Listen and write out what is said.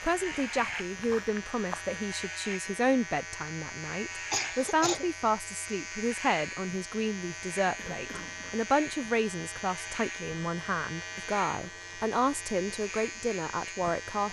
Presently Jackie, who had been promised that he should choose his own bedtime that night, was found to be fast asleep with his head on his green leaf dessert plate and a bunch of raisins clasped tightly in one hand. Guy, and asked him to a great dinner at Warwick Castle.